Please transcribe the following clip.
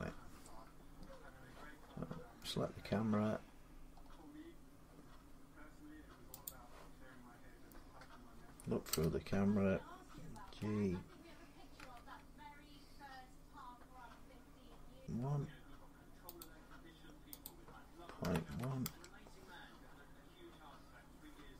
So select the camera. Look through the camera. G1. .1.